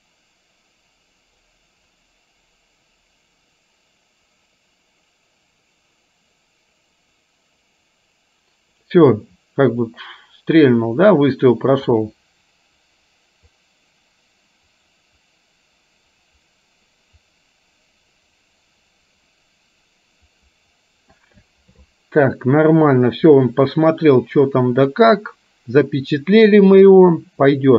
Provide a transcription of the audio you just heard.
Все, как бы стрельнул, да, выстрел прошел. Так, нормально, все, он посмотрел, что там да как, запечатлели мы его, пойдет.